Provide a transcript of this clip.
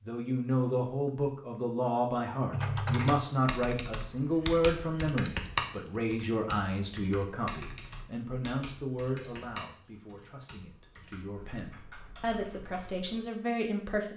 Though you know the whole book of the law by heart, you must not write a single word from memory, but raise your eyes to your copy and pronounce the word aloud before trusting it to your pen. Habits of crustaceans are very imperfect